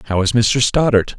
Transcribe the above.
How is Mr. Stoddart?